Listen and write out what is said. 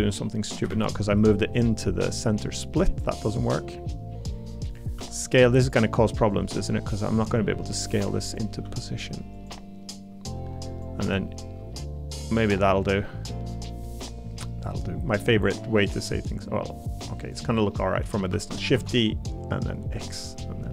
doing something stupid now because I moved it into the center split. That doesn't work. Scale, this is going to cause problems, isn't it? Because I'm not going to be able to scale this into position. And then maybe that'll do. That'll do. My favorite way to say things. Well, okay, it's going to look all right from a distance. Shift D and then X and then